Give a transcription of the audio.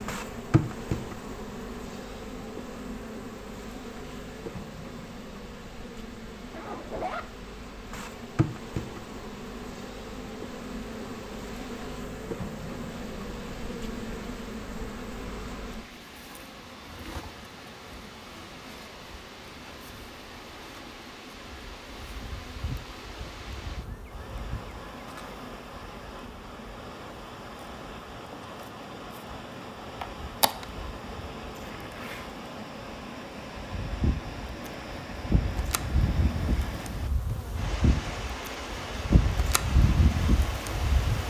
(no speech)